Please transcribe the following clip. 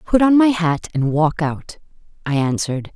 "Put on my hat and walk out," I answered.